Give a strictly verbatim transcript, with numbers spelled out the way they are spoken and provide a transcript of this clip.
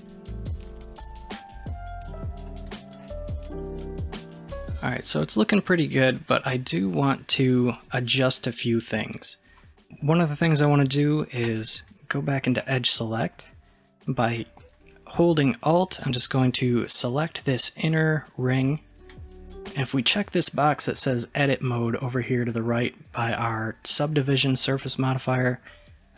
All right, so it's looking pretty good, but I do want to adjust a few things. One of the things I want to do is go back into Edge Select. By holding Alt, I'm just going to select this inner ring. And if we check this box that says Edit Mode over here to the right by our Subdivision Surface Modifier,